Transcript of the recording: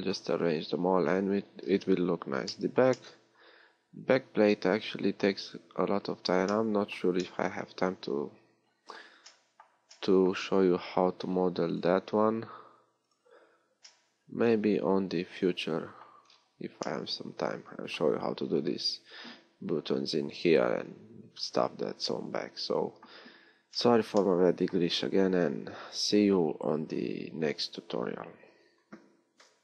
just arrange them all and it will look nice. The back plate actually takes a lot of time. I'm not sure if I have time to show you how to model that one. Maybe on the future, if I have some time, I'll show you how to do these buttons in here and stuff that's on back. So sorry for my bad English again, and see you on the next tutorial.